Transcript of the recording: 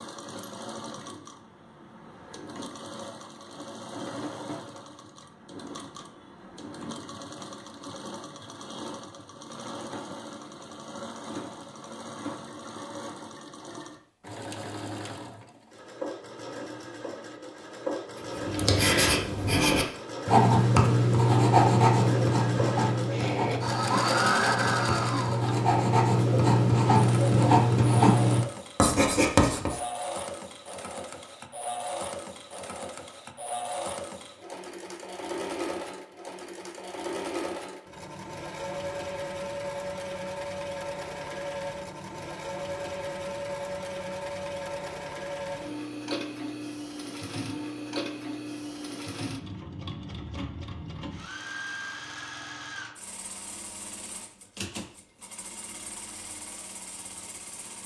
(no speech)